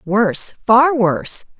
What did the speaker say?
Worse, far worse.